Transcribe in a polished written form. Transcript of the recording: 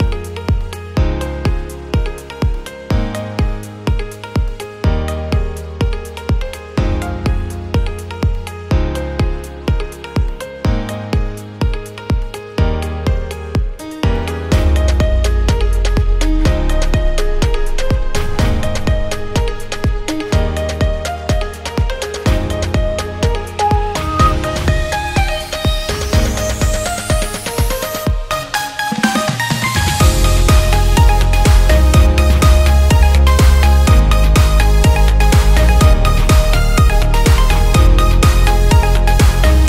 (no speech)